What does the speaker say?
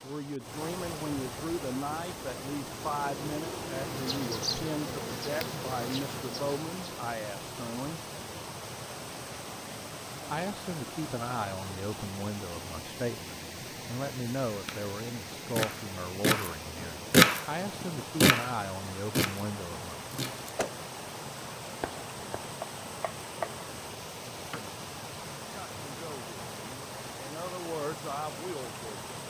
Were you dreaming when you drew the knife at least 5 minutes after you were pinned to the deck by Mr. Bowman? I asked sternly. I asked him to keep an eye on the open window of my stateroom and let me know if there were any skulking or loitering here. I asked him to keep an eye on the open window of my In other words, I will forget.